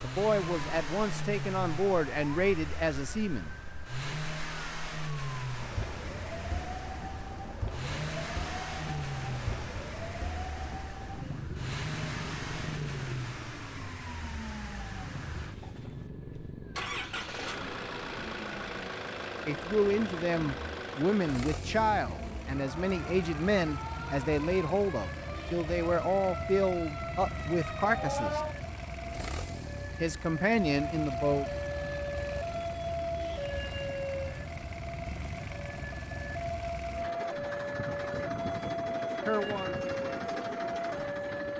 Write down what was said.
The boy was at once taken on board and rated as a seaman. They threw into them women with child, and as many aged men as they laid hold of, till they were all filled up with carcasses. His companion in the boat her one